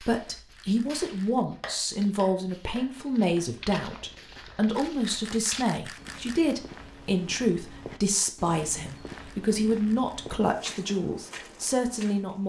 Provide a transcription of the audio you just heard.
But he was at once involved in a painful maze of doubt and almost of dismay. She did, in truth, despise him, because he would not clutch the jewels, certainly not more